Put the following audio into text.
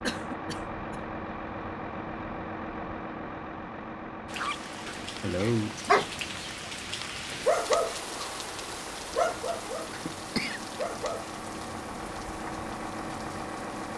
Hello.